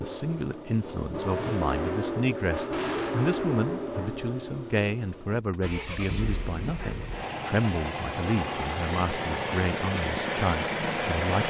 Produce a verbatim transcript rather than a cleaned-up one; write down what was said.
the singular influence over the mind of this negress, and this woman, habitually so gay and forever ready to be amused by nothing, trembled like a leaf when her master's grey eyes chanced to alight